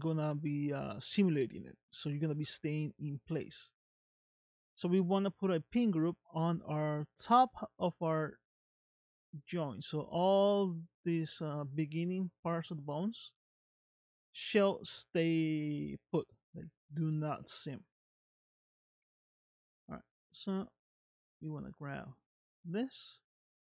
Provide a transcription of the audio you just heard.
gonna be simulating it, so you're gonna be staying in place. So we want to put a pin group on our top of our joint, so all these beginning parts of the bones shall stay put, they do not seam. All right, so we want to grab this,